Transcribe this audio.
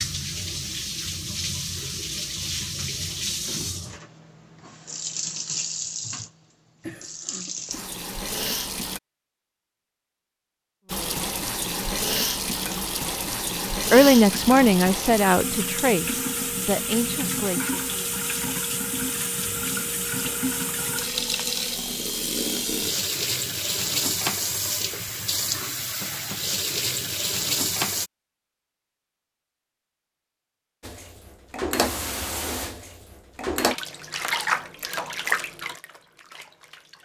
Early next morning, I set out to trace the ancient glacier.